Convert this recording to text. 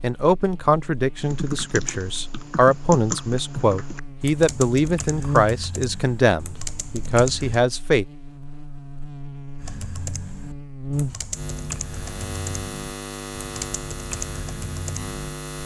in open contradiction to the Scriptures, our opponents misquote, "He that believeth in Christ is condemned, because he has faith."